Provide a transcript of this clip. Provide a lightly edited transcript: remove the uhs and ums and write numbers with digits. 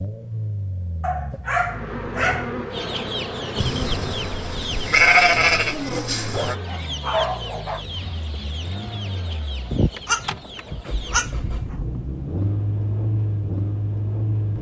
(no speech)